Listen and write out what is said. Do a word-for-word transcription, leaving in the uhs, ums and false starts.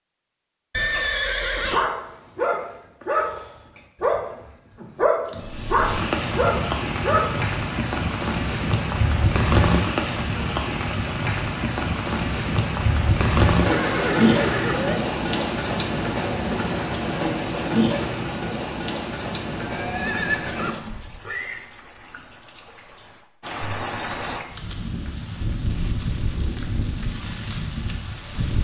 (no speech)